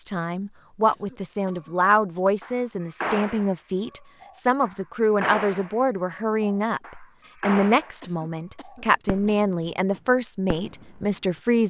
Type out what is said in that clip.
time, what with the sound of loud voices and the stamping of feet, some of the crew and others aboard were hurrying up. And the next moment, Captain Manly and the first mate, Mr. Freeze,